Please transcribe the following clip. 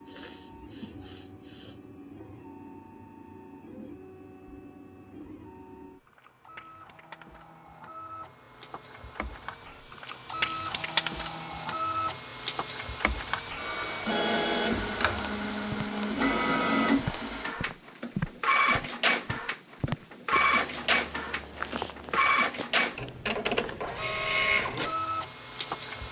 (no speech)